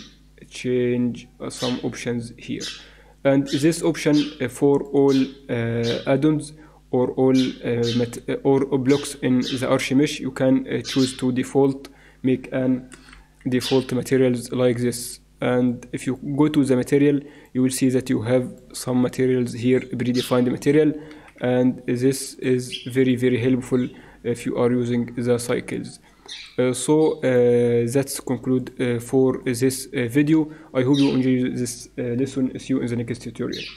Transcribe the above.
change some options here, and this option for all add-ons or all blocks in the Archimesh, you can choose to make an default materials like this. And if you go to the material, you will see that you have some materials here, predefined material, and this is very, very helpful if you are using the cycles. That's conclude for this video. I hope you enjoy this lesson. See you in the next tutorial.